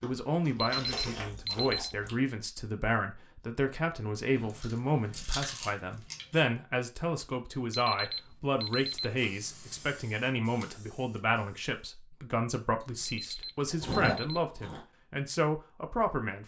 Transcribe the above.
It was only by undertaking to voice their grievance to the Baron that their captain was able for the moment to pacify them. Then, as telescope to his eye, Blood raked the haze, expecting at any moment to behold the battling ships. The guns abruptly ceased. Was his friend and loved him, and so a proper man